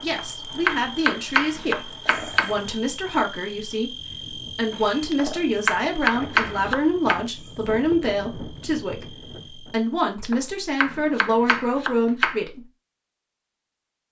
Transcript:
Yes, we have the entries here. One to Mr. Harker, you see, and one to Mr. Josiah Brown of Laburnum Lodge, Laburnum Vale, Chiswick, and one to Mr. Sandford of Lower Grove Road, Reading.